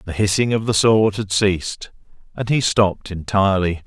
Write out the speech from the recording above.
The hissing of the sword had ceased, and he stopped entirely.